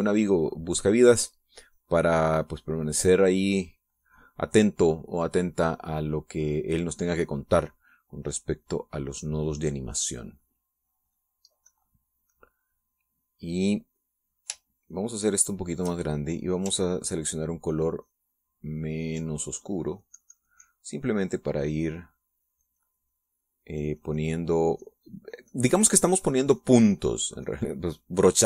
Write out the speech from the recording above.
Navigo Buscavidas para pues permanecer ahí atento o atenta a lo que él nos tenga que contar con respecto a los nodos de animación. Y vamos a hacer esto un poquito más grande y vamos a seleccionar un color menos oscuro, simplemente para ir poniendo, digamos que estamos poniendo puntos, brochazos